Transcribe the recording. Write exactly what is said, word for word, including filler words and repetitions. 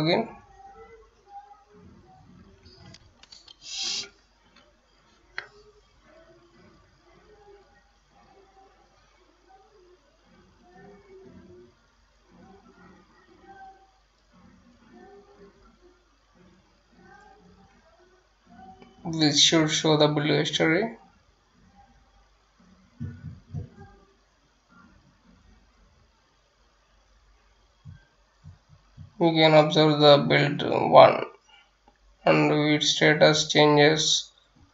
again. This should show the blue history. You can observe the build one and its status changes